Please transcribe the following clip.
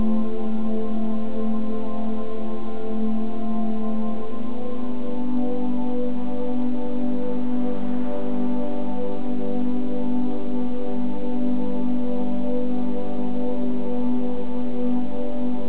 (no speech)